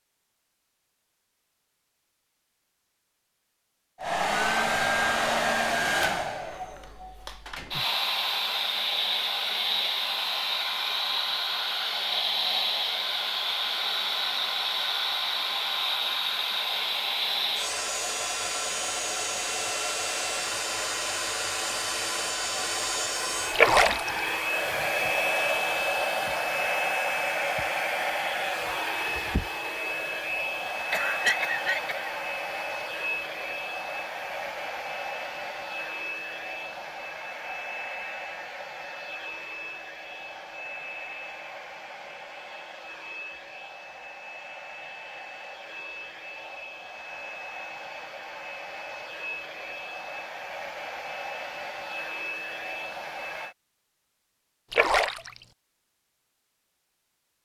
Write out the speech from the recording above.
(no speech)